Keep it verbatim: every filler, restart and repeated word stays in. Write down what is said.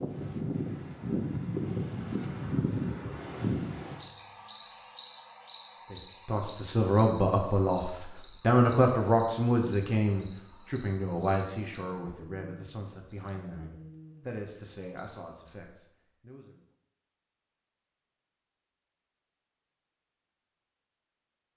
They tossed the silver robe up aloft. Down a cleft of rocks and woods they came, trooping to a wide seashore with the red of the sunset behind them. That is to say, I saw its effects. It was a